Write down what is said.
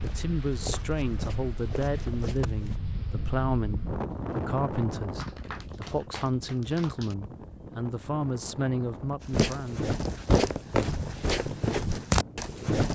The timbers strain to hold the dead and the living, the ploughmen, the carpenters, the fox-hunting gentlemen, and the farmers smelling of mutton brandy.